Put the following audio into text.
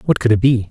What could it be?